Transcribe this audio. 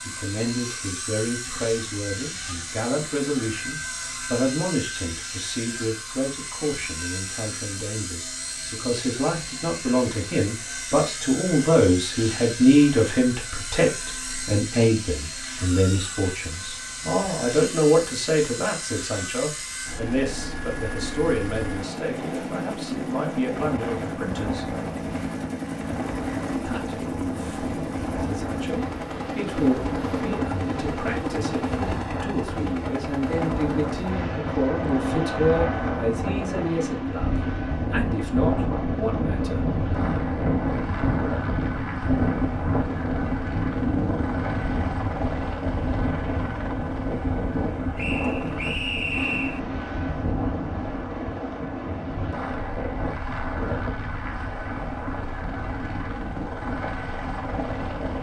He commended his very praiseworthy and gallant resolution, but admonished him to proceed with greater caution in encountering dangers, because his life did not belong to him, but to all those who had need of him to protect and aid them in their misfortunes. "Ah, I don't know what to say to that," said Sancho, "unless but the historian made a mistake. Perhaps it might be a blunder of the printers." "That said Sancho, "it will be only to practice it for 2 or 3 years, and then dignity and decorum will fit her as easily as a glove. And if not, what matter?"